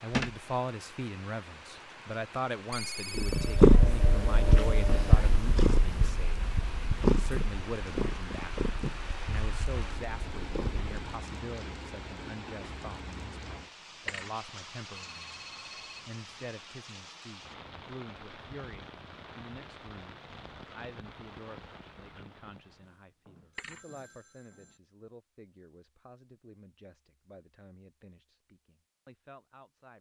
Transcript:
I wanted to fall at his feet in reverence, but I thought at once that he would take me for my joy at the thought of Lucy's being saved. He certainly would have imagined that, and I was so exasperated at the mere possibility of such an unjust thought on his part that I lost my temper again, and instead of kissing his feet, I flew into a fury. In the next room, Ivan Feodorovich lay unconscious in a high fever. Nikolai Parfenovich's little figure was positively majestic by the time he had finished speaking. I felt outside